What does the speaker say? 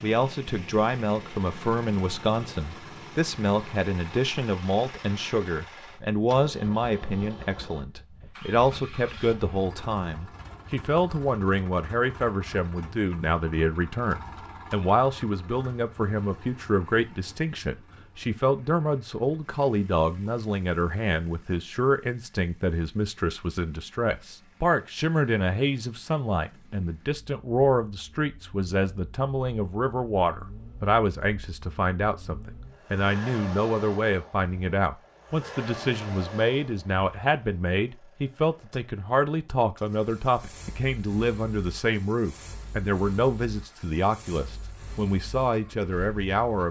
We also took dry milk from a firm in Wisconsin. This milk had an addition of malt and sugar, and was, in my opinion, excellent. It also kept good the whole time. He fell to wondering what Harry Feversham would do now that he had returned, and while she was building up for him a future of great distinction, she felt Dermod's old collie dog nuzzling at her hand with his sure instinct that his mistress was in distress. Bark shimmered in a haze of sunlight, and the distant roar of the streets was as the tumbling of river water. But I was anxious to find out something, and I knew no other way of finding it out. Once the decision was made, as now it had been made, he felt that they could hardly talk on other topics. They came to live under the same roof, and there were no visits to the oculist. When we saw each other every hour